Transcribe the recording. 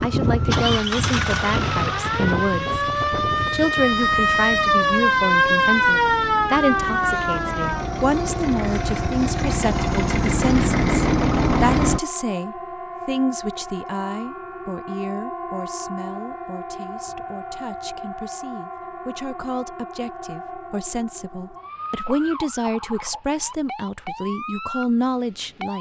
I should like to go and listen to the bagpipes in the woods. Children who contrive to be beautiful and contented, that intoxicates me. One is the knowledge of things perceptible to the senses, that is to say, things which the eye, or ear, or smell, or taste, or touch can perceive, which are called objective or sensible. But when you desire to express them outwardly, you call knowledge light.